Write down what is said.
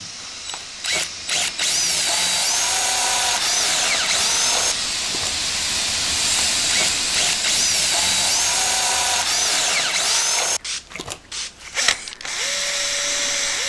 (no speech)